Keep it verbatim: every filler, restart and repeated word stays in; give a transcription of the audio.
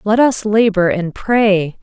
Let us labor and pray.